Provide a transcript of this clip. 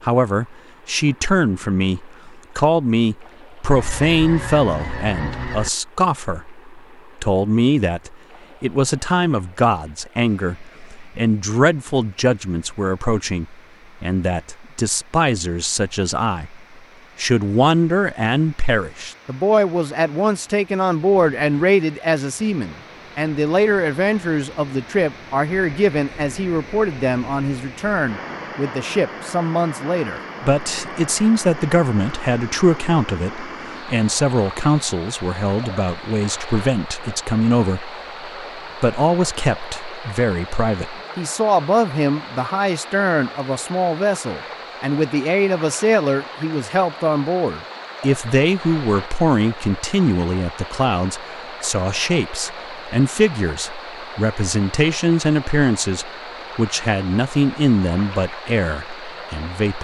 However, she turned from me, called me profane fellow and a scoffer, told me that it was a time of God's anger, and dreadful judgments were approaching, and that despisers such as I should wander and perish. The boy was at once taken on board and rated as a seaman, and the later adventures of the trip are here given as he reported them on his return with the ship some months later. But it seems that the government had a true account of it, and several councils were held about ways to prevent its coming over. But all was kept very private. He saw above him the high stern of a small vessel, and with the aid of a sailor he was helped on board. If they who were poring continually at the clouds saw shapes and figures, representations and appearances which had nothing in them but air and vapor.